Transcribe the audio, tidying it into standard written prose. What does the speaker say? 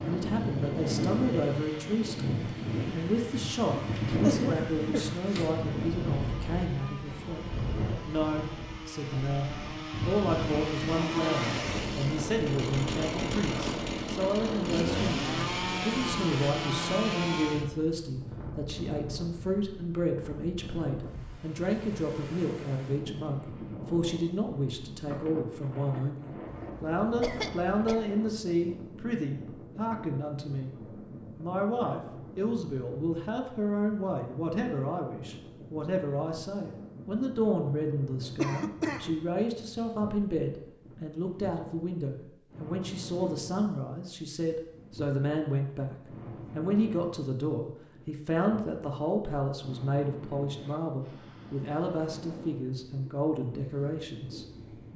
And it happened that they stumbled over a tree stump, and with the shock a key scrambler which Snow White had bitten off came out of her throat. "No," said the man, "all I caught was one flower, and he said he was an enchanted prince, so I let him go swimming." Little Snow White was so hungry and thirsty that she ate some fruit and bread from each plate, and drank a drop of milk out of each mug, for she did not wish to take all from one only. "Flounder, flounder in the sea, prithee, hearken unto me. My wife, Ilsebil, will have her own way, whatever I wish, whatever I say." When the dawn reddened the sky, she raised herself up in bed and looked out of the window, and when she saw the sun rise, she said. So the man went back, and when he got to the door, he found that the whole palace was made of polished marble, with alabaster figures and golden decorations.